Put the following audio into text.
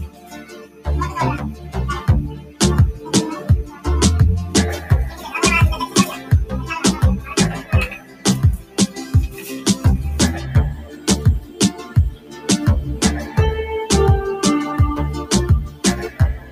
(no speech)